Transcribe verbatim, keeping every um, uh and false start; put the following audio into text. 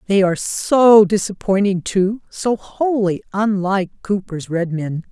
They are so disappointing too, so wholly unlike Cooper's Red Men.